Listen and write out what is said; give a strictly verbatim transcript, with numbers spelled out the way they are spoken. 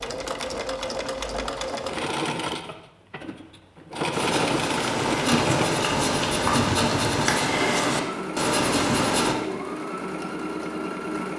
(no speech)